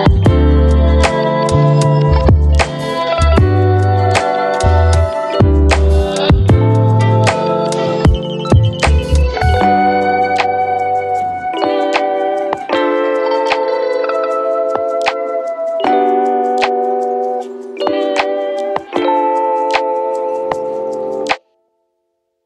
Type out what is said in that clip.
(no speech)